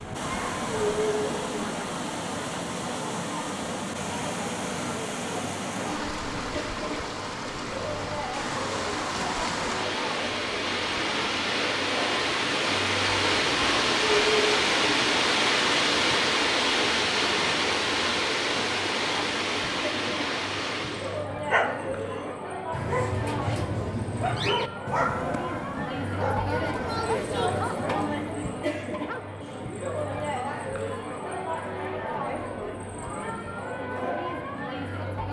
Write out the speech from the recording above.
(no speech)